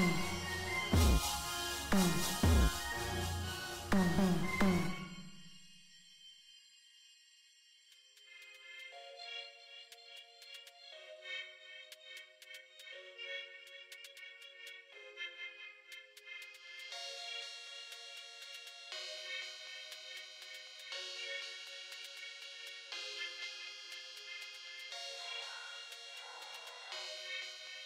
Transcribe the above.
(no speech)